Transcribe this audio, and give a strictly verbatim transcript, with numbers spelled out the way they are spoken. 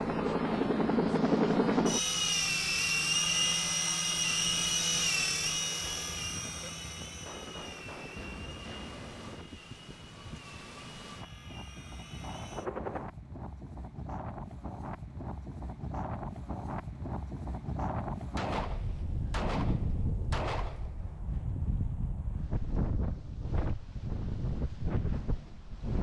(no speech)